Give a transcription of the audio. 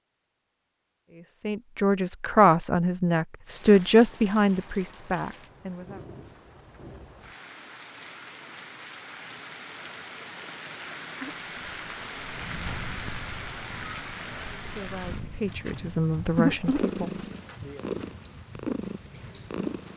St. George's cross on his neck stood just behind the priest's back, and without the aroused patriotism of the Russian people.